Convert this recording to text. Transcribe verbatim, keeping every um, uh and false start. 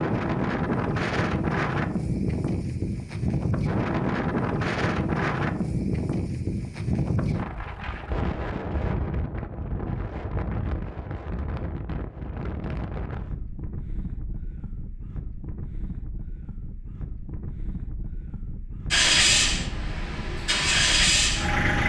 (no speech)